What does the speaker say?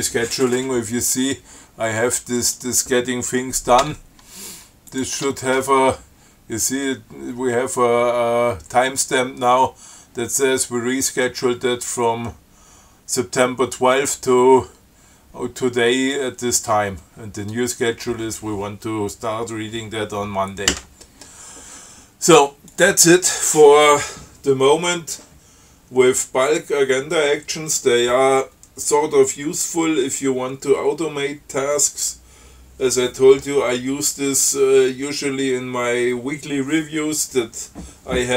scheduling. If you see, I have this getting things done. This should have a, you see, we have a timestamp now that says we rescheduled it from September 12th to today at this time, and the new schedule is we want to start reading that on Monday. So that's it for the moment with bulk agenda actions. They are sort of useful if you want to automate tasks. As I told you, I use this usually in my weekly reviews that I have.